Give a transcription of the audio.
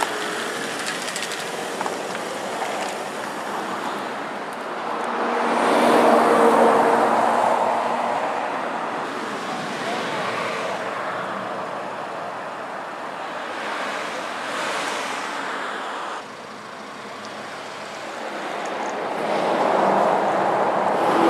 (no speech)